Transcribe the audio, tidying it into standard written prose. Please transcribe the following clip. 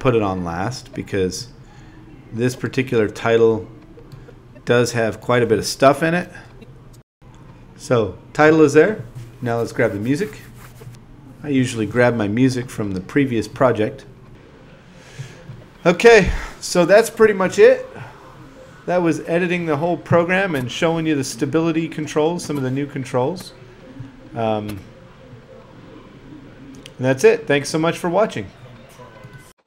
put it on last because this particular title does have quite a bit of stuff in it. So title is there. Now let's grab the music. I usually grab my music from the previous project. Okay, so that's pretty much it. That was editing the whole program and showing you the stability controls, some of the new controls. That's it. Thanks so much for watching.